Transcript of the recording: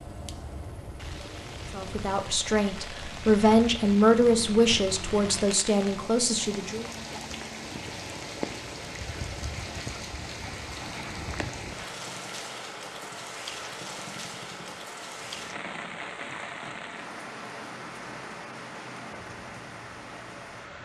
Without restraint, revenge and murderous wishes towards those standing closest to the jeweler.